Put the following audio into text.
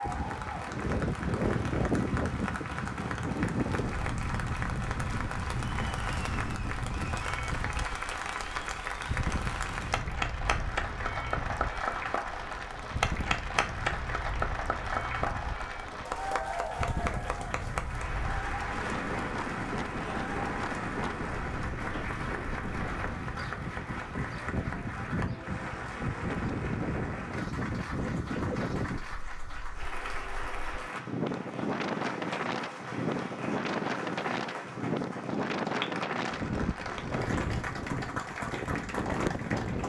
(no speech)